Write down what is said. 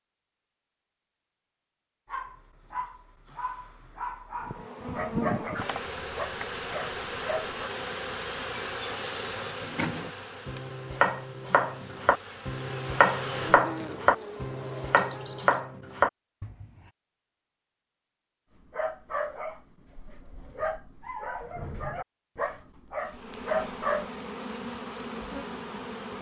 (no speech)